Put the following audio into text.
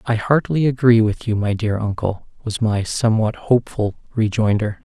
"I heartily agree with you, my dear uncle," was my somewhat hopeful rejoinder.